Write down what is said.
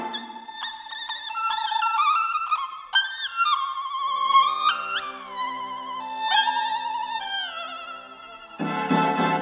(no speech)